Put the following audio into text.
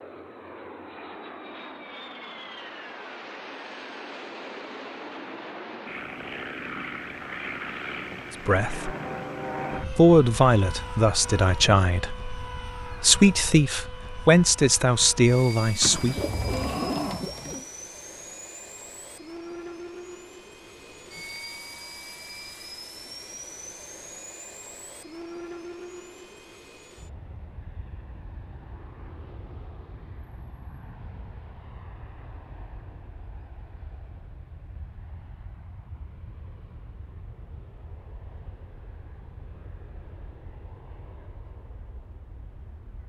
Breath. Forward, violet, thus did I chide. Sweet thief, whence didst thou steal thy sweet?